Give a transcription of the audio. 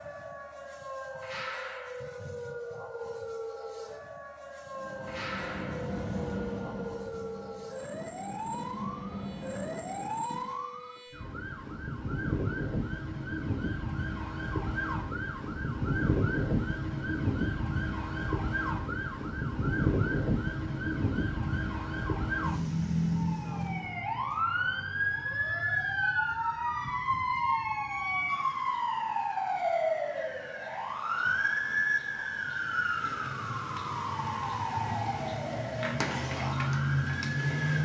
(no speech)